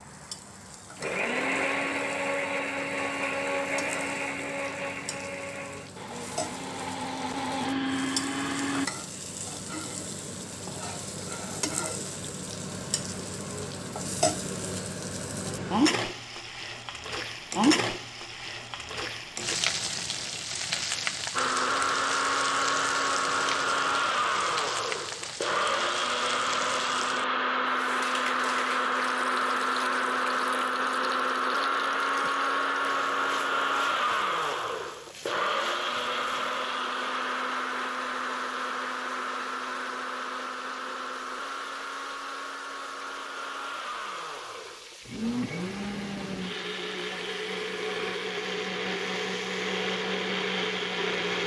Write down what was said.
(no speech)